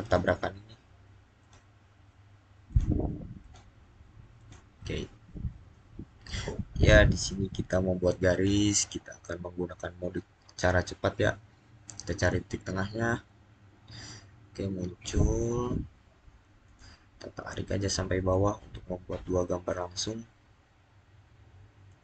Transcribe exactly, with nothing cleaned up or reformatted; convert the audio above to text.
tabrakan ini. Oke. Ya, di sini kita mau buat garis, kita akan menggunakan mode cara cepat ya. Kita cari titik tengahnya. Oke, muncul. Kita tarik aja sampai bawah untuk membuat dua gambar langsung.